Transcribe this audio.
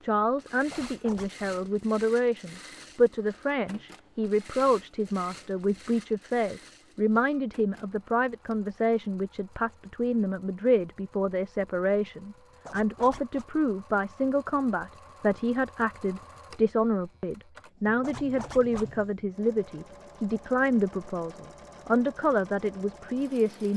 Charles answered the English herald with moderation, but to the French he reproached his master with breach of faith, reminded him of the private conversation which had passed between them at Madrid before their separation, and offered to prove by single combat that he had acted dishonourably. Now that he had fully recovered his liberty, he declined the proposal, under colour that it was previously